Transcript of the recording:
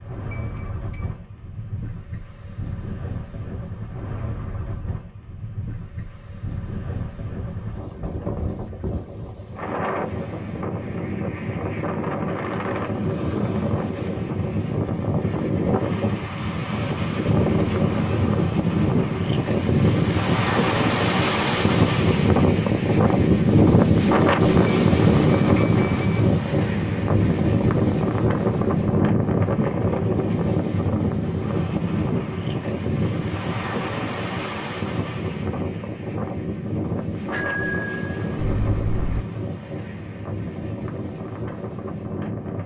(no speech)